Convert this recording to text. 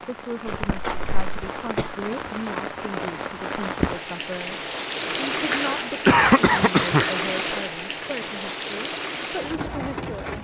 This will help him subscribe to this cause great and life changes to the principal sufferer. He could not declare his for his history, but wished to restore